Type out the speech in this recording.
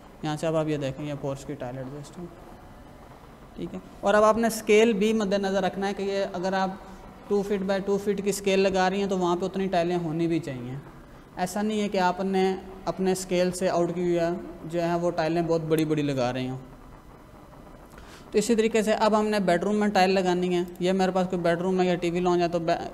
यहाँ से अब आप ये देखें ये पोर्च की टाइल एडजस्ट है, ठीक है। और अब आपने स्केल भी मद्देनज़र रखना है कि ये अगर आप 2 फीट बाय 2 फीट की स्केल लगा रही हैं तो वहाँ पे उतनी टाइलें होनी भी चाहिए। ऐसा नहीं है कि आपने अपने स्केल से आउट की हुआ जो है वो टाइलें बहुत बड़ी बड़ी लगा रहे हों। तो इसी तरीके से अब हमने बेडरूम में टाइल लगानी है। ये मेरे पास कोई बेडरूम है या टीवी लॉन्च है तो